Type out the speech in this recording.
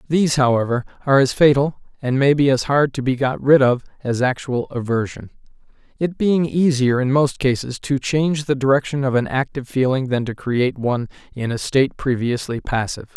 These, however, are as fatal and may be as hard to be got rid of as actual aversion. It being easier in most cases to change the direction of an active feeling than to create one in a state previously passive.